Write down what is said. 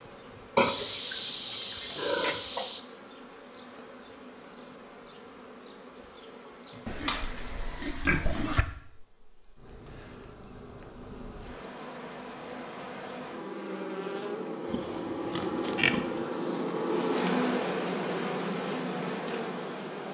(no speech)